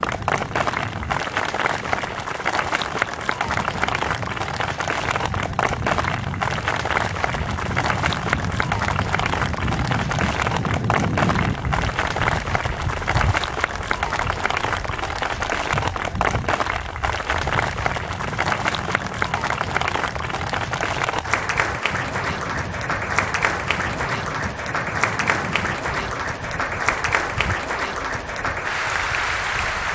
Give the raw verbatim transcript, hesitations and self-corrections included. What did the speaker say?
(no speech)